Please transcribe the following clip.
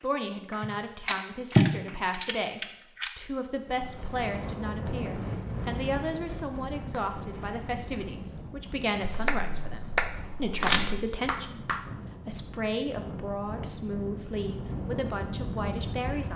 Thorny had gone out of town with his sister to pass the day. 2 of the best players did not appear, and the others were somewhat exhausted by the festivities, which began at sunrise for them. Then attracted his attention. A spray of broad, smooth leaves with a bunch of whitish berries